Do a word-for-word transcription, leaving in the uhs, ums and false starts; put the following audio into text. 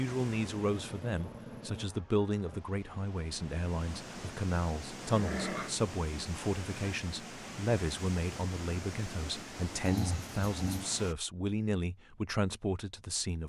Usual needs arose for them, such as the building of the great highways and airlines, of canals, tunnels, subways and fortifications. Levies were made on the labor ghettos, and tens of thousands of serfs, willy-nilly, were transported to the scene of